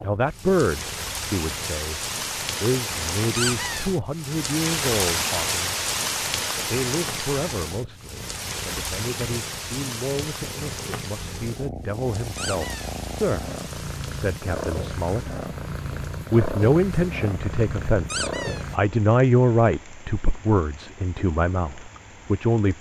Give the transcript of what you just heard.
Now that bird, he would say, is maybe 200 years old, Hawkins. They live forever, mostly, and if anybody's seen more wickedness, it must be the devil himself. Sir, said Captain Smollett, with no intention to take offense, I deny your right to put words into my mouth, which only